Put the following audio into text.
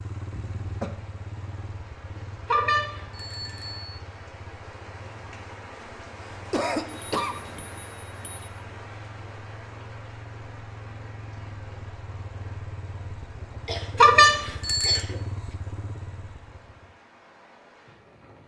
(no speech)